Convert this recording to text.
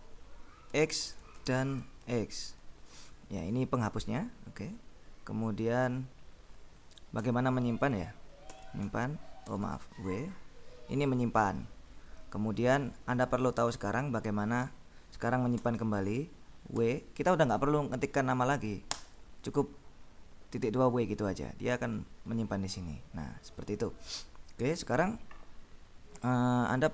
X dan X. Ya, ini penghapusnya. Oke. Kemudian bagaimana menyimpan ya? Menyimpan, oh maaf, W. Ini menyimpan. Kemudian Anda perlu tahu sekarang bagaimana sekarang menyimpan kembali W. Kita udah nggak perlu ngetikkan nama lagi, cukup titik 2 W gitu aja, dia akan menyimpan di sini. Nah, seperti itu. Oke, sekarang Anda